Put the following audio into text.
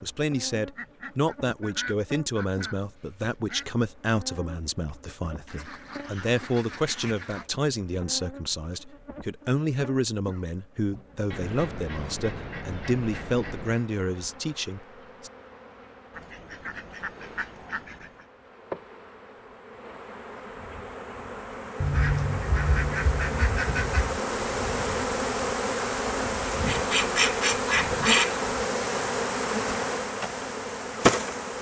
was plainly said, "Not that which goeth into a man's mouth, but that which cometh out of a man's mouth defileth him." And therefore the question of baptizing the uncircumcised could only have arisen among men who, though they loved their master and dimly felt the grandeur of his teaching,